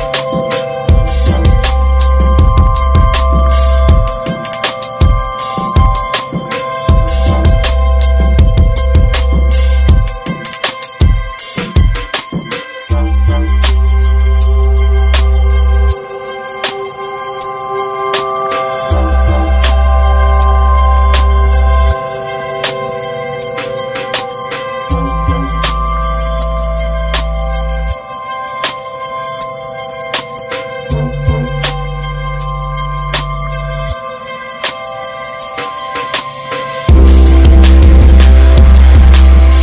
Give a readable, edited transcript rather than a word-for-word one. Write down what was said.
(no speech)